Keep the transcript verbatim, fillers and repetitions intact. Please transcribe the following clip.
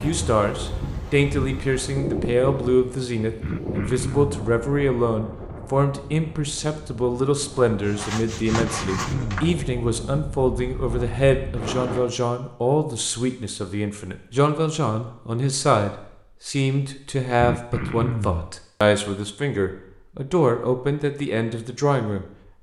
Few stars, daintily piercing the pale blue of the zenith, and visible to reverie alone, formed imperceptible little splendors amid the immensity. Evening was unfolding over the head of Jean Valjean all the sweetness of the infinite. Jean Valjean, on his side, seemed to have but one thought. Eyes with his finger. A door opened at the end of the drawing room,